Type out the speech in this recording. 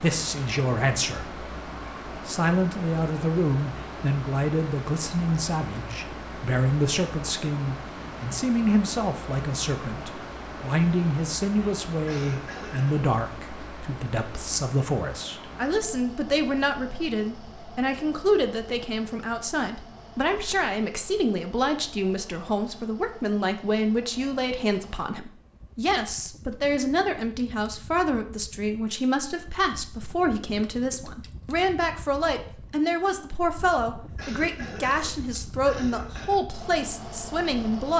This is your answer." Silently out of the room then glided the glistening savage, bearing the serpent skin, and seeming himself like a serpent, winding his sinuous way in the dark to the depths of the forest. I listened, but they were not repeated, and I concluded that they came from outside. But I'm sure I am exceedingly obliged to you, Mr. Holmes, for the workmanlike way in which you laid hands upon him. Yes, but there is another empty house farther up the street which he must have passed before he came to this one. Ran back for a light, and there was the poor fellow, the great gash in his throat and the whole place swimming in blood.